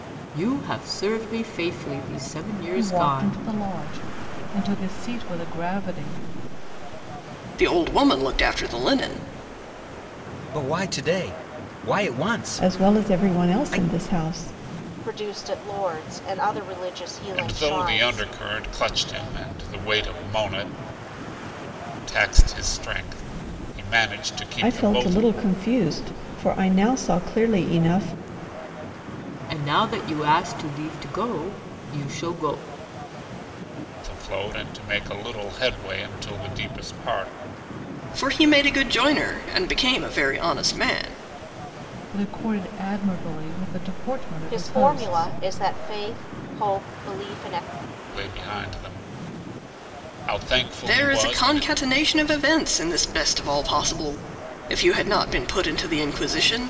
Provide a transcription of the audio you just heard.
You have served me faithfully these 7 years gone. He walked into the lodge and took his seat with a gravity. The old woman looked after the linen. But why today? Why at once? As well as everyone else in this house. Produced at Lourdes and other religious healing shrines. And though the undercurrent clutched him and the weight of Mona taxed his strength, he managed to keep I felt a little confused, for I now saw clearly enough. And now that you ask to leave to go, you shall go. To float and to make a little headway until the deepest part. For he made a good joiner, and became a very honest man. It accorded admirably with the deportment of his formula is that faith, hope, belief, and equity lay behind them. How thankful there is a concatenation of events in this best of all possible. If you had not been put into the Inquisition,